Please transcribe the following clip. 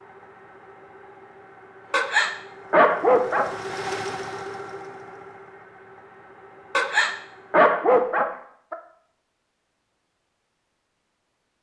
(no speech)